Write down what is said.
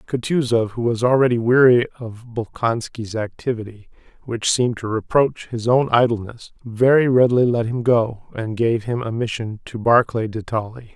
Kutuzov, who was already weary of Bolkonsky's activity, which seemed to reproach his own idleness, very readily let him go and gave him a mission to Barclay de Tolly.